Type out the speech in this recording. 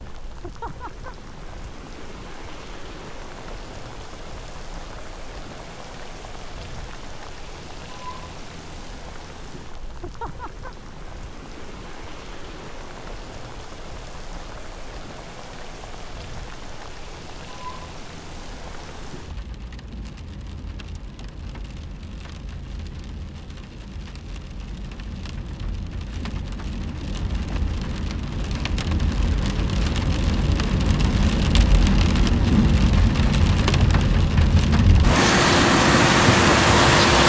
(no speech)